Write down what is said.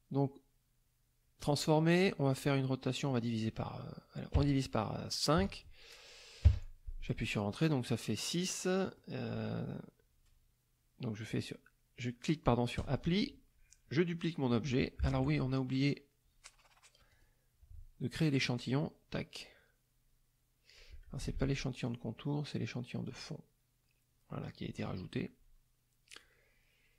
Donc, transformer, on va faire une rotation, on va diviser par... on divise par 5. J'appuie sur Entrée, donc ça fait 6. Donc je clique sur Appli. Je duplique mon objet. Alors oui, on a oublié de créer l'échantillon. Tac. Alors c'est pas l'échantillon de contour, c'est l'échantillon de fond. Voilà, qui a été rajouté.